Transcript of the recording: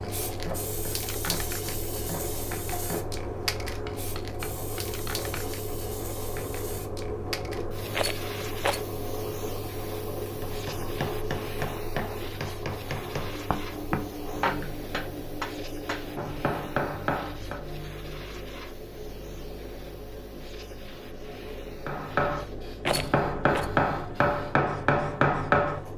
(no speech)